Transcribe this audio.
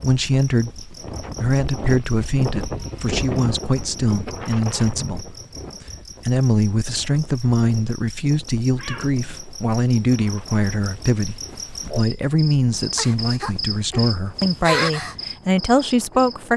When she entered, her aunt appeared to have fainted, for she was quite still and insensible, and Emily, with a strength of mind that refused to yield to grief while any duty required her activity, applied every means that seemed likely to restore her. Brightly, and until she spoke,